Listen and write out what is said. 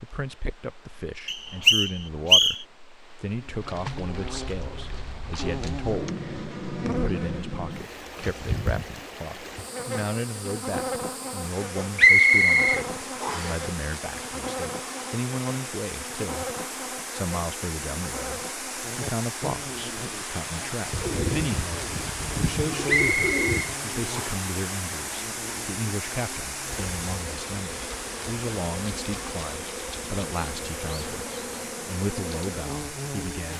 The prince picked up the fish and threw it into the water. Then he took off one of its scales, as he had been told, and put it in his pocket, carefully wrapped in a cloth. He mounted and rode back, and the old woman placed food on the table and led the mare back to the stable. Then he went on his way till, some miles further down the road, he found a fox caught in a trap. Many were so sorely hurt that they succumbed to their injuries. The English captain came among his number. It was a long and steep climb, but at last he found her, and with a low bow he began